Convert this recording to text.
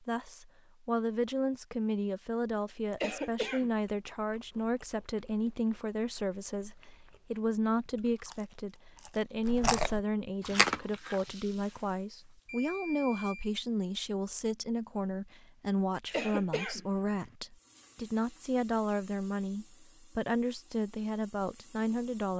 Thus, while the Vigilance Committee of Philadelphia especially neither charged nor accepted anything for their services, it was not to be expected that any of the Southern agents could afford to do likewise. We all know how patiently she will sit in a corner and watch for a mouse or rat. Did not see $1 of their money, but understood they had about $900